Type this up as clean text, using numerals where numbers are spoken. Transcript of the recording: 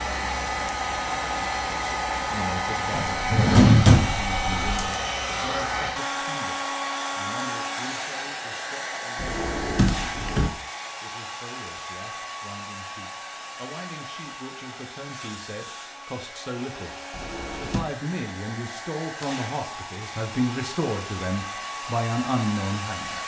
A winding sheet which, as the turnkey said, cost so little. The $5 million we stole from the hospitals has been restored to them by an unknown hand.